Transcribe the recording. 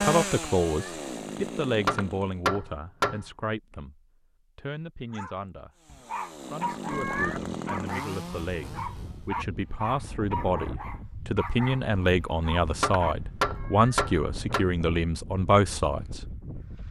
Cut off the claws, dip the legs in boiling water, then scrape them. Turn the pinions under. Run a skewer through them and the middle of the leg, which should be passed through the body, to the pinion and leg on the other side, one skewer securing the limbs on both sides.